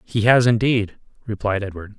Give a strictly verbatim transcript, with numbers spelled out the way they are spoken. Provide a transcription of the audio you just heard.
"He has indeed," replied Edward.